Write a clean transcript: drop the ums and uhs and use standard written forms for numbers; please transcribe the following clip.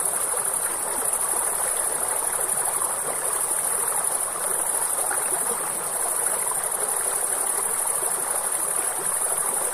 (no speech)